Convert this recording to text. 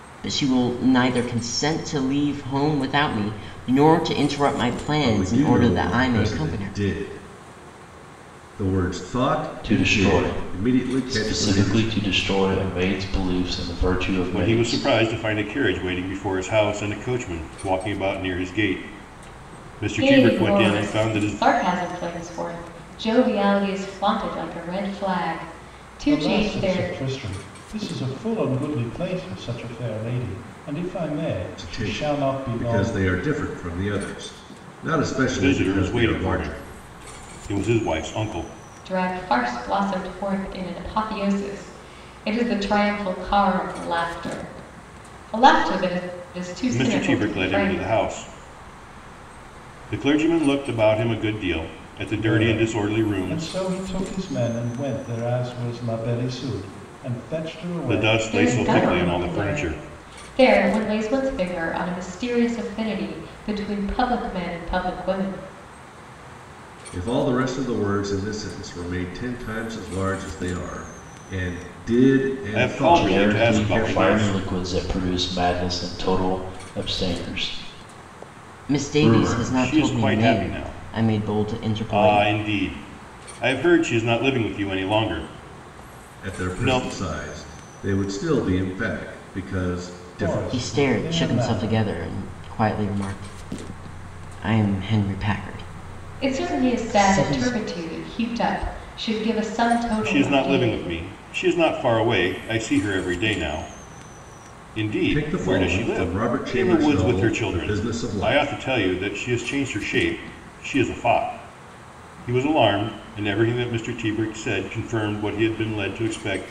But she will neither consent to leave home without me, nor to interrupt my plans in order that I may accompany her. Did. The words thought to destroy immediately specifically to destroy a maid's beliefs in the virtue of maids. He was surprised to find a carriage waiting before his house and a coachman walking about near his gate. Mr. Cheever went in and found that his sarcasm flares forth. Joviality is flaunted like a red flag. To change their this is a full and goodly place for such a fair lady, and if I may, she shall not be long. Because they are different from the others. Not especially because they are larger. It was his wife's uncle. Drag farce blossomed forth in an apotheosis. It is the triumphal car of laughter. A laughter that is too cynical. Mr. Cheever led him into the house. The clergyman looked about him a good deal at the dirty and disorderly rooms. And so he took his men and went thereas was La Belle Isoude, and fetched her away. The dust lay so thickly on all the furniture. There one lays one's finger on a mysterious affinity between public men and public women. If all the rest of the words in this sentence were made 10 times as large as they are, and did and thought, are fiery liquids that produce madness and total abstainers. Miss Davies has not told me now. I made bold to interpolate. Ah, indeed. I have heard she is not living with you any longer. At their present size, they would still be emphatic, because different. He stared, shook himself together, and quietly remarked, I am Henry Packard. It certainly is sad that turpitude, heaped up, should give us some total. She is not living with me. She is not far away. I see her every day now. Indeed, where does she live? In the woods with her children. I ought to tell you that she has changed her shape. She is a fop. He was alarmed, and everything that Mr. Tebrick said confirmed what he had been led to expect